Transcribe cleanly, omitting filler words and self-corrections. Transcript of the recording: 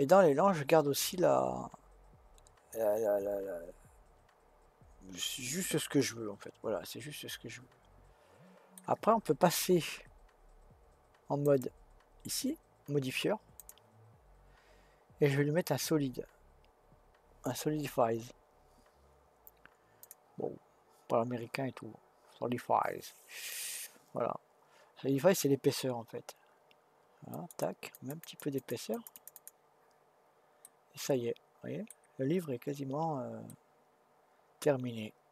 Et dans l'élan, je garde aussi juste ce que je veux en fait. Voilà, c'est juste ce que je veux. Après, on peut passer en mode ici, modifieur. Et je vais lui mettre un solide. Un solidifies. Bon, pour l'américain et tout. Solidifies. Voilà. Solidifies, c'est l'épaisseur en fait. Voilà, tac, on met un petit peu d'épaisseur. Et ça y est, vous voyez, le livre est quasiment terminé.